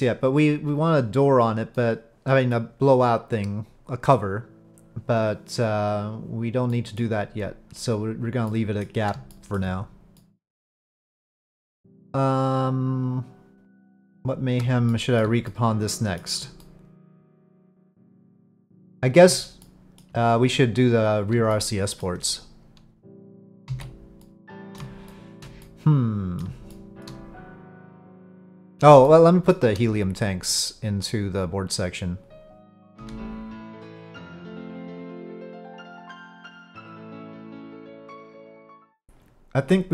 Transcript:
yet, but we want a door on it, but I mean a blowout thing, a cover, but we don't need to do that yet, so we're gonna leave it a gap for now. What mayhem should I wreak upon this next? I guess we should do the rear RCS ports. Oh, well, let me put the helium tanks into the board section. I think